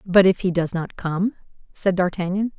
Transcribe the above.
"But if he does not come?" said D'Artagnan.